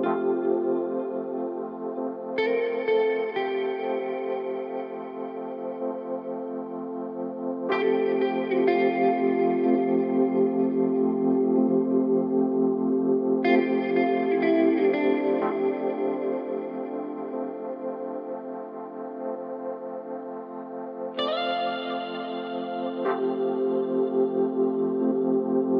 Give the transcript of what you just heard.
(no speech)